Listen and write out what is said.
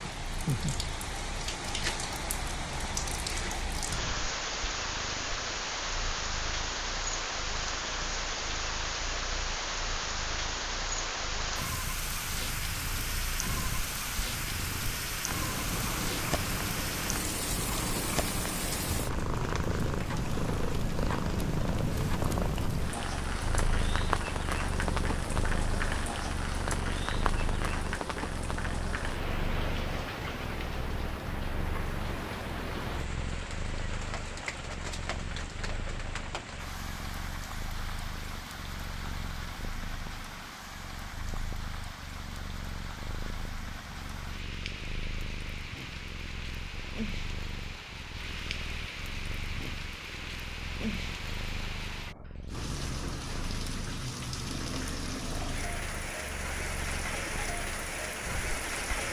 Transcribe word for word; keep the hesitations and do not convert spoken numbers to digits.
(no speech)